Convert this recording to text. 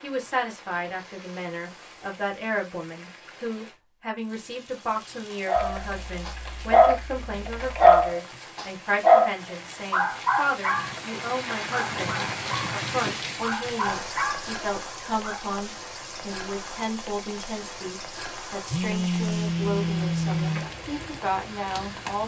He was satisfied after the manner of that Arab woman, who, having received a box on the ear from her husband, went to complain to her father, and cried for vengeance, saying, "Father, you owe my husband affront on hearing that he felt come upon him with tenfold intensity that strange feeling of loathing in some one. He forgot now all